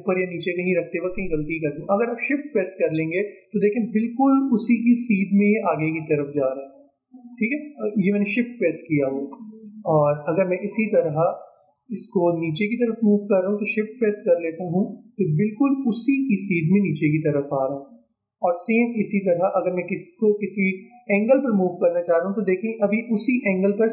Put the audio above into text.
ऊपर या नीचे कहीं रखते वक्त कहीं गलती कर दूं, अगर आप शिफ्ट प्रेस कर लेंगे तो देखें बिल्कुल उसी की सीध में आगे की तरफ जा रहा है। ठीक है, ये मैंने शिफ्ट प्रेस किया वो। और अगर मैं इसी तरह इसको नीचे की तरफ मूव कर रहा हूँ तो शिफ्ट प्रेस कर लेता हूँ तो बिल्कुल उसी की सीध में नीचे की तरफ आ रहा है। और सेम इसी तरह अगर मैं किसी एंगल पर मूव करना चाह रहा हूँ तो देखें अभी उसी एंगल पर